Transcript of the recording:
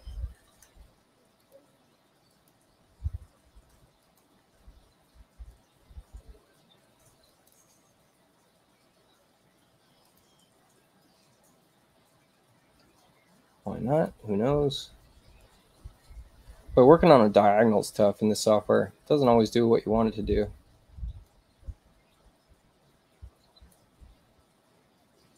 Why not? Who knows? But working on a diagonal stuff in this software doesn't always do what you want it to do.